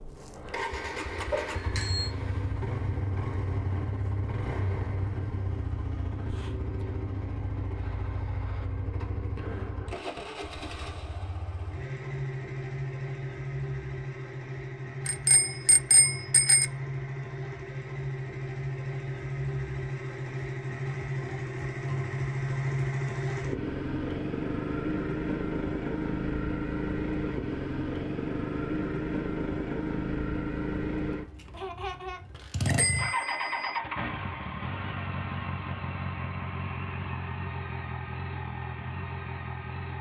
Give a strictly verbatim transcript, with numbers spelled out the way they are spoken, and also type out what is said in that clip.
(no speech)